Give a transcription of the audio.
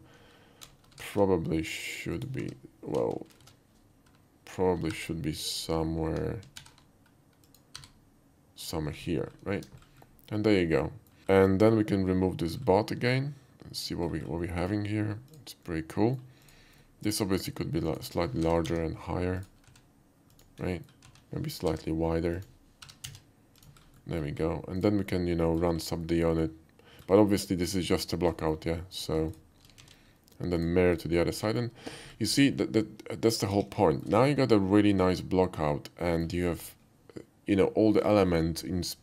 probably should be, well, probably should be somewhere here, right? And there you go. And then we can remove this bot again and see what we're having here. It's pretty cool. This obviously could be slightly larger and higher, right? Maybe slightly wider. There we go. And then we can, you know, run subd on it. But obviously this is just a block out, yeah. So, and then mirror to the other side. And you see that's the whole point. Now you got a really nice block out, and you have, you know, all the elements in